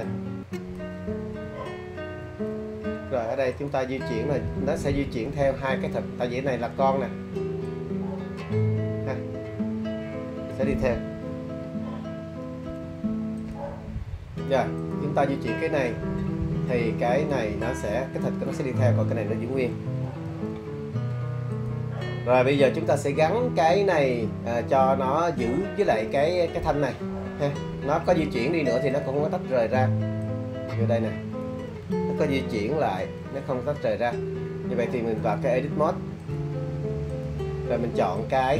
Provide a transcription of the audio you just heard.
Rồi ở đây chúng ta di chuyển là nó sẽ di chuyển theo hai cái thực, tại vì này là con nè, sẽ đi theo. Rồi chúng ta di chuyển cái này thì cái này nó sẽ, cái thịt nó sẽ đi theo, còn cái này nó giữ nguyên. Rồi bây giờ chúng ta sẽ gắn cái này cho nó giữ với lại cái thanh này ha. Nó có di chuyển đi nữa thì nó cũng không có tách rời ra. Như đây nè, nó có di chuyển lại, nó không tách rời ra. Như vậy thì mình vào cái edit mode, rồi mình chọn cái